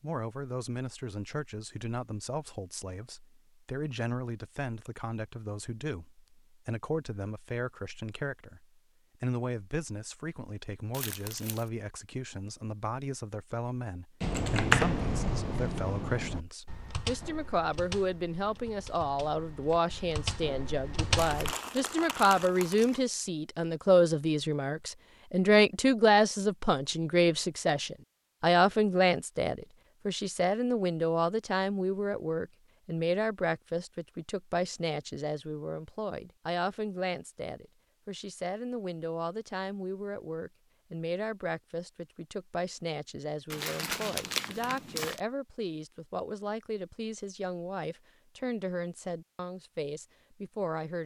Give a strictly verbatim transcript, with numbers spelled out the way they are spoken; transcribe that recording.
Moreover, those ministers and churches who do not themselves hold slaves very generally defend the conduct of those who do, and accord to them a fair Christian character, and in the way of business frequently take mortgages and levy executions on the bodies of their fellow men, and in some cases of their fellow Christians. Mister Micawber, who had been helping us all out of the wash-hand stand jug, replied. Mister Micawber resumed his seat on the close of these remarks, and drank two glasses of punch in grave succession. I often glanced at it, for she sat in the window all the time we were at work, and made our breakfast, which we took by snatches as we were employed. I often glanced at it, for she sat in the window all the time we were at work, and made our breakfast, which we took by snatches as we were employed. The doctor, ever pleased with what was likely to please his young wife, turned to her and said, "Long's face," before I heard